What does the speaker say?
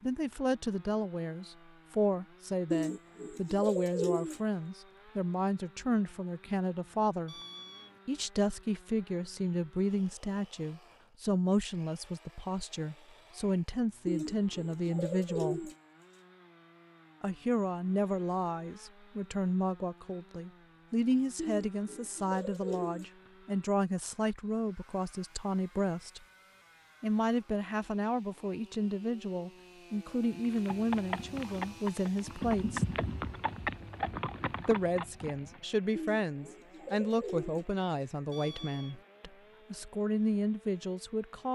Then they fled to the Delawares, for, say they, the Delawares are our friends. Their minds are turned from their Canada father. Each dusky figure seemed a breathing statue, so motionless was the posture, so intense the attention of the individual. "A Huron never lies," returned Magua coldly, leaning his head against the side of the lodge and drawing a slight robe across his tawny breast. It might have been half an hour before each individual, including even the women and children, was in his place. "The Redskins should be friends and look with open eyes on the white men," escorting the individuals who had called